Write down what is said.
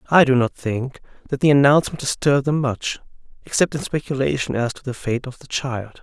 I do not think that the announcement disturbed them much, except in speculation as to the fate of the child.